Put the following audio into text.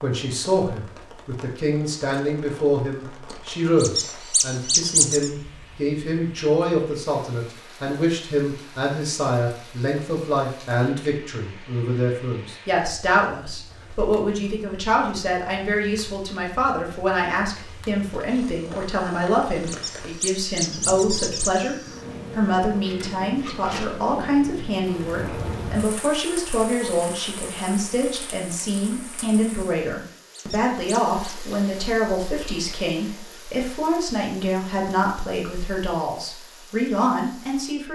When she saw him, with the king standing before him, she rose, and kissing him, gave him joy of the sultanate, and wished him and his sire length of life and victory over their foes. Yes, doubtless. But what would you think of a child who said, I am very useful to my father, for when I ask him for anything or tell him I love him, it gives him, oh, such pleasure? Her mother, meantime, taught her all kinds of handiwork, and before she was 12 years old, she could hemstitch and seam and embroider. Badly off, when the terrible 50s came, if Florence Nightingale had not played with her dolls. Read on and see for